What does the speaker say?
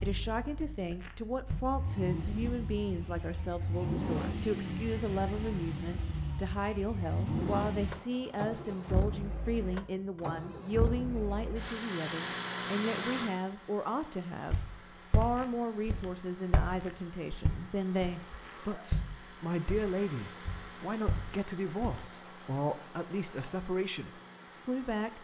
It is shocking to think to what falsehood human beings like ourselves will resort, to excuse a love of amusement, to hide ill health, while they see us indulging freely in the one, yielding lightly to the other, and yet we have, or ought to have, far more resources in either temptation than they. But, my dear lady, why not get a divorce? Or at least a separation? Fleabag